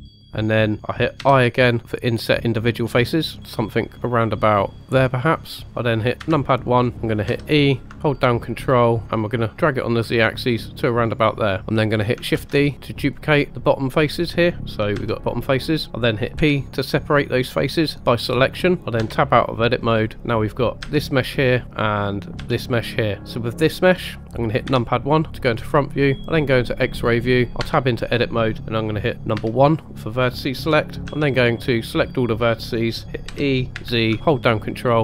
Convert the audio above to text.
And then I hit I again for inset individual faces, something around about there perhaps. I then hit numpad 1, I'm going to hit E, hold down control, and we're going to drag it on the Z axis to around about there. I'm then going to hit shift D to duplicate the bottom faces here, so we've got bottom faces. I'll then hit P to separate those faces by selection. I'll then tab out of edit mode. Now we've got this mesh here and this mesh here. So with this mesh, I'm going to hit numpad 1 to go into front view. I'll then go into X-ray view. I'll tab into edit mode and I'm going to hit number 1 for vertices select. I'm then going to select all the vertices, hit E, Z, hold down control,